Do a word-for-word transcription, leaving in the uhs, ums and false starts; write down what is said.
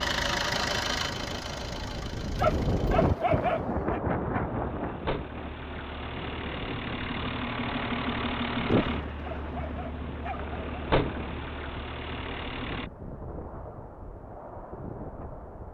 (no speech)